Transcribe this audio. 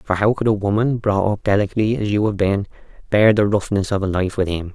For how could a woman brought up delicately as you have been bear the roughness of a life with him?